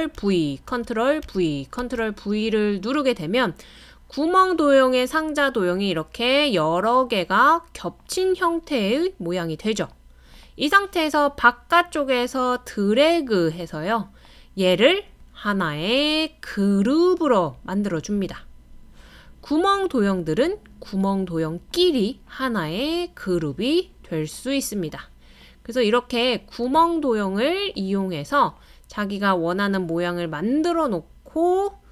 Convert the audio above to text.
V, 컨트롤 V, 컨트롤 V를 누르게 되면 구멍 도형의 상자 도형이 이렇게 여러 개가 겹친 형태의 모양이 되죠. 이 상태에서 바깥쪽에서 드래그 해서요. 얘를 하나의 그룹으로 만들어줍니다. 구멍 도형들은 구멍 도형끼리 하나의 그룹이 될 수 있습니다. 그래서 이렇게 구멍 도형을 이용해서 자기가 원하는 모양을 만들어 놓고